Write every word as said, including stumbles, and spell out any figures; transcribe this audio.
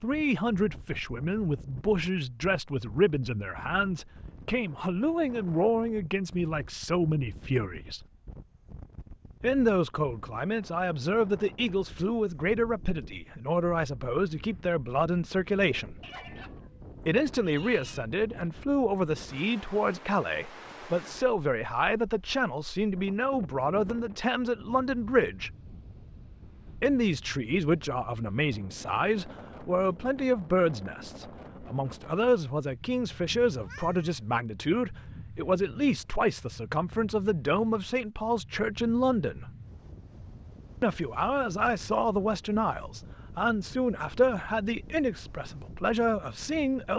three hundred fishwomen, with bushes dressed with ribbons in their hands, came hallooing and roaring against me like so many furies. In those cold climates I observed that the eagles flew with greater rapidity, in order, I suppose, to keep their blood in circulation. It instantly reascended, and flew over the sea towards Calais, but so very high that the Channel seemed to be no broader than the Thames at London Bridge. In these trees, which are of an amazing size, were plenty of birds' nests. Amongst others was a king's fisher's of prodigious magnitude. It was at least twice the circumference of the dome of Saint Paul's Church in London. In a few hours I saw the Western Isles, and soon after had the inexpressible pleasure of seeing